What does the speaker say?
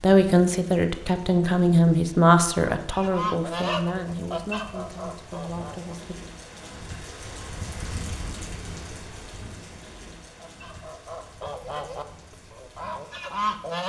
Though he considered Captain Cunningham, his master, a tolerable fair man, he was not content to go after his business.